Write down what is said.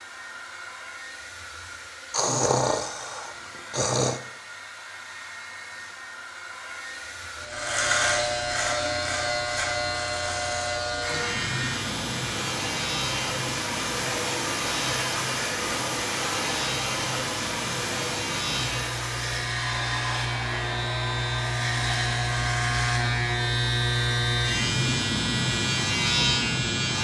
(no speech)